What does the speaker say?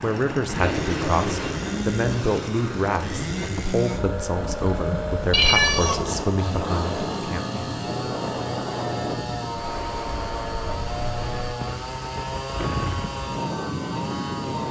Where rivers had to be crossed, the men built rude rafts and poled themselves over with their pack horses swimming behind the camp.